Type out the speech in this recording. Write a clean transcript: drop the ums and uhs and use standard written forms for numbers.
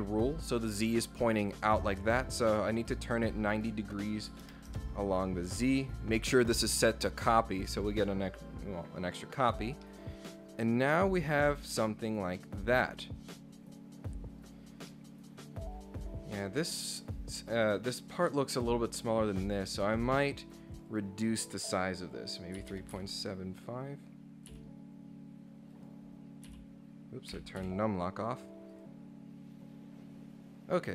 rule. So the Z is pointing out like that. So I need to turn it 90 degrees along the Z. Make sure this is set to copy, so we get an extra copy. And now we have something like that. Yeah, this part looks a little bit smaller than this, so I might reduce the size of this, maybe 3.75. Oops, I turned numlock off. Okay,